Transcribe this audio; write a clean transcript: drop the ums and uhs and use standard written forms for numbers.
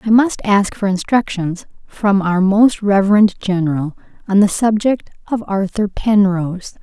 I must ask for instructions from our most reverend general on the subject of Arthur Penrose.